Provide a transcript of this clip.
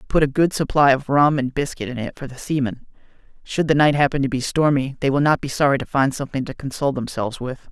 Put a good supply of rum and biscuit in it for the seamen. Should the night happen to be stormy, they will not be sorry to find something to console themselves with.